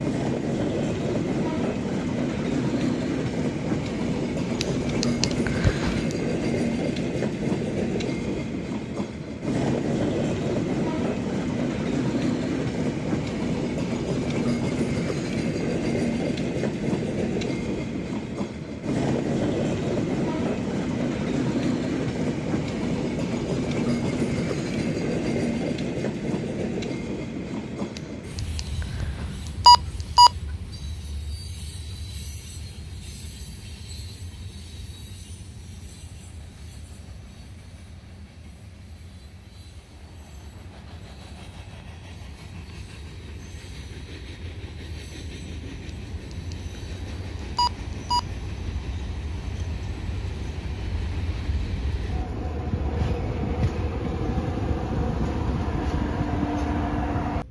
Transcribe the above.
(no speech)